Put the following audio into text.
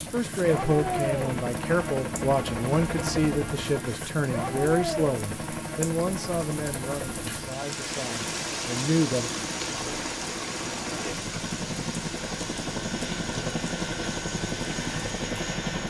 First ray of hope came when, by careful watching, one could see that the ship was turning very slowly. Then one saw the men running from side to side and knew that